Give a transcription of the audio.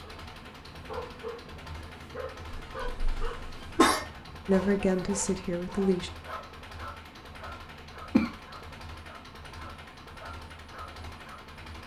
Never again to sit here with a leash.